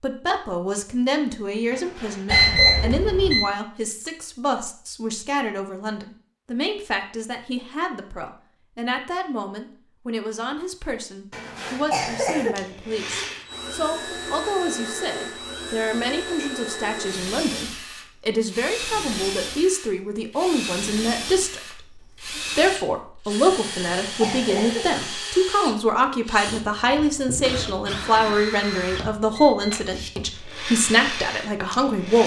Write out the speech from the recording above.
But Beppo was condemned to a year's imprisonment, and in the meanwhile his 6 busts were scattered over London. The main fact is that he had the pearl, and at that moment, when it was on his person, he was pursued by the police. So, although as you said, there are many hundreds of statues in London, it is very probable that these 3 were the only ones in that district. Therefore, a local fanatic would begin with them. 2 columns were occupied with a highly sensational and flowery rendering of the whole incident. He snapped at it like a hungry wolf.